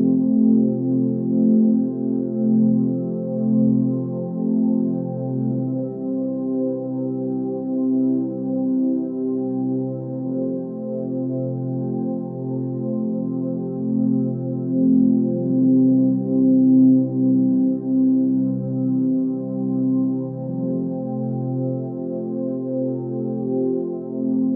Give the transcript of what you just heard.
(no speech)